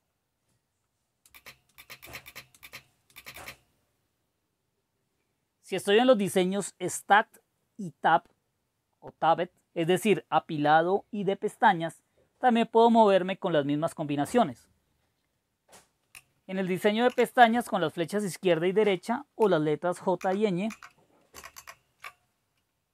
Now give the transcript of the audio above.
Si estoy en los diseños Stacked y Tab o Tabbed, es decir, apilado y de pestañas, también puedo moverme con las mismas combinaciones. En el diseño de pestañas con las flechas izquierda y derecha o las letras J y Ñ.